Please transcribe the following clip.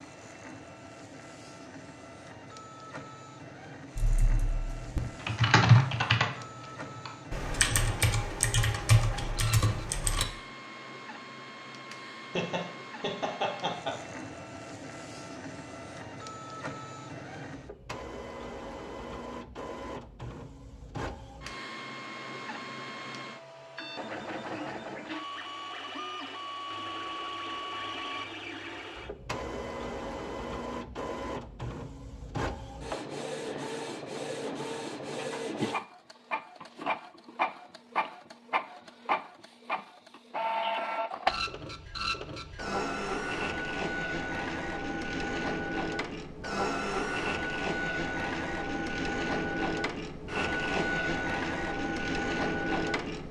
(no speech)